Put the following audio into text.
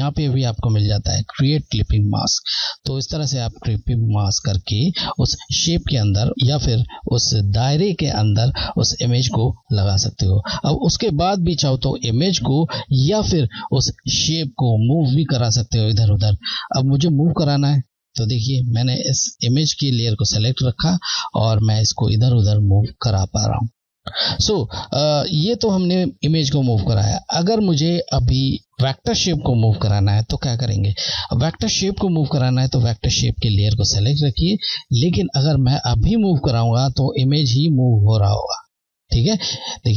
यहाँ पे भी आपको मिल जाता है क्रिएट क्लिपिंग मास्क। तो इस तरह से आप क्लिपिंग मास्क करके उस शेप के अंदर या फिर उस दायरे के अंदर उस इमेज को लगा सकते हो। अब उसके बाद भी चाहो तो इमेज को या फिर उस शेप को मूव भी करा सकते हो इधर उधर। अब मुझे मूव कराना है तो देखिए मैंने इस इमेज की लेयर को सेलेक्ट रखा और मैं इसको इधर उधर मूव करा पा रहा हूँ। ये तो हमने इमेज को मूव कराया। अगर मुझे अभी वेक्टर शेप को मूव कराना है तो क्या करेंगे? वेक्टर शेप को मूव कराना है तो वेक्टर शेप के लेयर को सेलेक्ट रखिए, लेकिन अगर मैं अभी मूव कराऊंगा तो इमेज ही मूव हो रहा होगा। ठीक है, देखिए